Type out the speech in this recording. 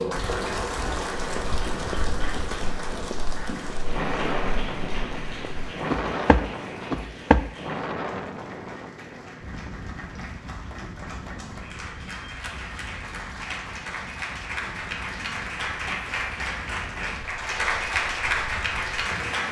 (no speech)